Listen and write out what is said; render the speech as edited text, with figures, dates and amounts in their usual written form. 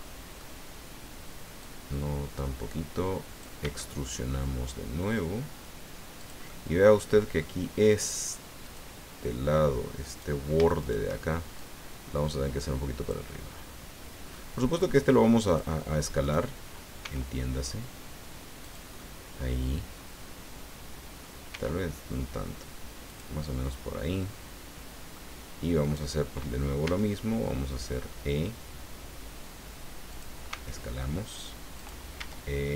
no tan poquito, extrusionamos de nuevo y vea usted que aquí este lado, este borde de acá, lo vamos a tener que hacer un poquito para arriba. Por supuesto que este lo vamos a escalar, entiéndase, ahí, tal vez un tanto, más o menos por ahí, y vamos a hacer de nuevo lo mismo, vamos a hacer escalamos,